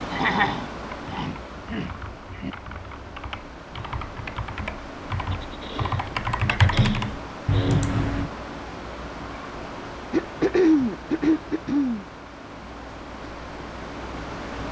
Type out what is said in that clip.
(no speech)